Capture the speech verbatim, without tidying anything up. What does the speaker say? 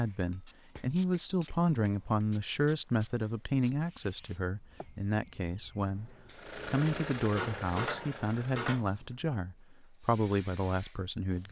had been, and he was still pondering upon the surest method of obtaining access to her in that case, when, coming to the door of the house, he found it had been left ajar, probably by the last person who had